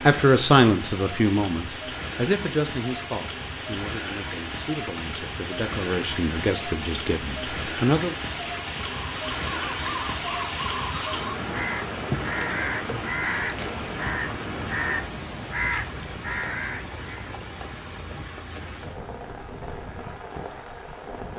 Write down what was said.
After a silence of a few moments, as if adjusting his thoughts in order to make a suitable answer to the declaration the guest had just given, another...